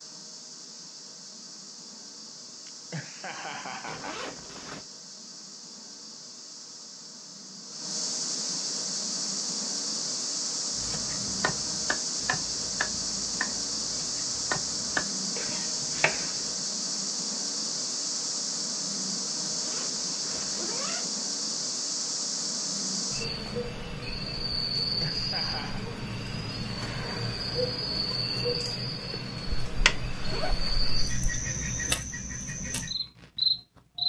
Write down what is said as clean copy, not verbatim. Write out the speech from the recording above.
(no speech)